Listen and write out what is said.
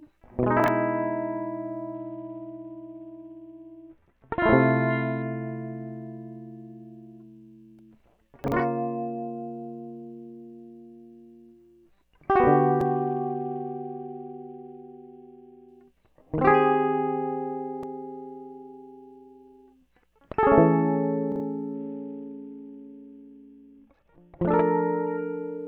(no speech)